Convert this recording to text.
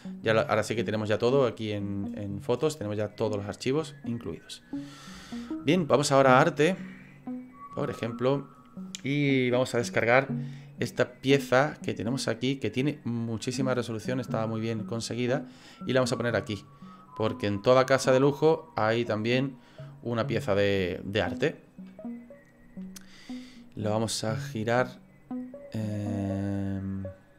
Ya ahora sí que tenemos ya todo aquí en fotos. Tenemos ya todos los archivos incluidos. Bien, vamos ahora a arte, por ejemplo, y vamos a descargar esta pieza que tenemos aquí, que tiene muchísima resolución, está muy bien conseguida, y la vamos a poner aquí, porque en toda casa de lujo hay también una pieza de arte. Lo vamos a girar